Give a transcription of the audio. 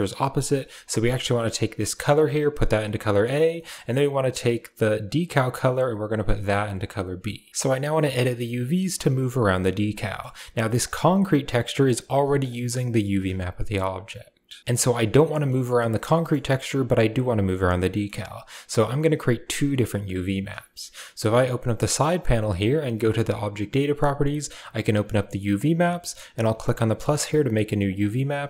is opposite. So we actually want to take this color here, put that into color A, and then we want to take the decal color and we're going to put that into color B. So I now want to edit the UVs to move around the decal. Now this concrete texture is already using the UV map of the object. And so I don't want to move around the concrete texture, but I do want to move around the decal. So I'm going to create two different UV maps. So if I open up the side panel here and go to the object data properties, I can open up the UV maps and I'll click on the plus here to make a new UV map.